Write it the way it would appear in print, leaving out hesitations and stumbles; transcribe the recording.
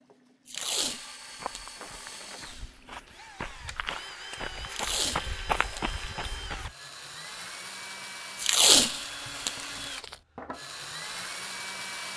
(no speech)